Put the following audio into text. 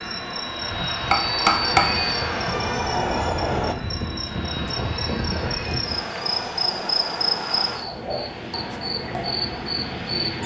(no speech)